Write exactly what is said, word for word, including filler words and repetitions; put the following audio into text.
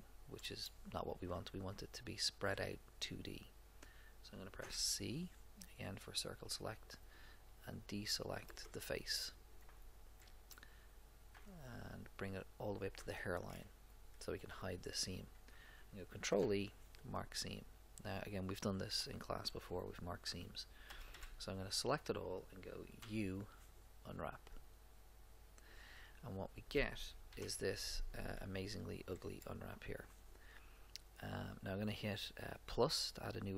which is not what we want. We want it to be spread out two D. So I'm going to press C again for circle select and deselect the face and bring it all the way up to the hairline so we can hide the seam. I'm going to Control E, mark seam. Now again, we've done this in class before, we've marked seams. So I'm going to select it all and go U, unwrap. And what we get is this uh, amazingly ugly unwrap here. Um, now I'm going to hit uh, plus to add a new